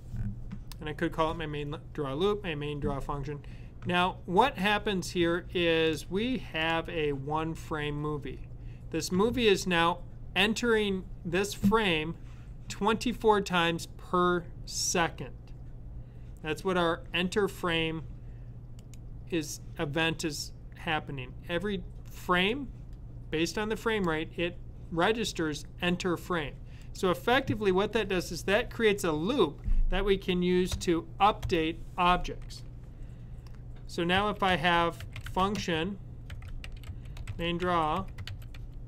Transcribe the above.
And I could call it my main draw loop, my main draw function. Now, what happens here is we have a one-frame movie. This movie is now entering this frame 24 times per second. That's what our enter frame event is happening. Every frame, based on the frame rate, it registers enter frame. So effectively what that does is that creates a loop that we can use to update objects. So now if I have function main draw